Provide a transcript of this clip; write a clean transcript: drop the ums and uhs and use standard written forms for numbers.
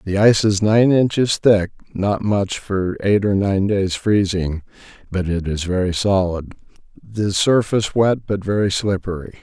The ice is 9 inches thick, not much for 8 or 9 days freezing, but it is very solid. The surface wet but very slippery.